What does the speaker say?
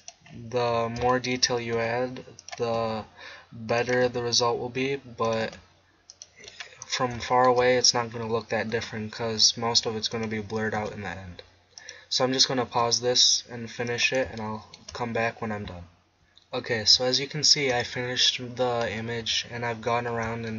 the more detail you add, the better the result will be, but from far away it's not going to look that different because most of it's going to be blurred out in the end. So I'm just going to pause this and finish it, and I'll come back when I'm done. Okay, so as you can see, I finished the image and I've gone around and